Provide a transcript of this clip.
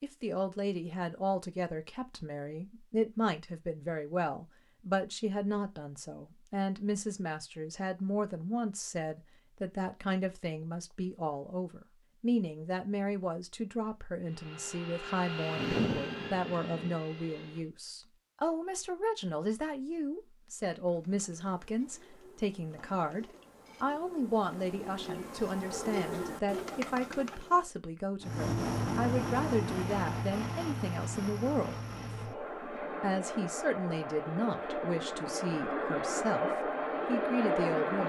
If the old lady had altogether kept Mary, it might have been very well, but she had not done so, and Mrs. Masters had more than once said that that kind of thing must be all over, meaning that Mary was to drop her intimacy with high-born people that were of no real use. "Oh, Mr. Reginald, is that you?" said old Mrs. Hopkins, taking the card. "I only want Lady Ushant to understand that if I could possibly go to her, I would rather do that than anything else in the world." As he certainly did not wish to see herself, he greeted the old woman